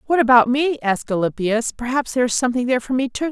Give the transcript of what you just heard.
"What about me?" asked Alypius. "Perhaps there's something there for me, too."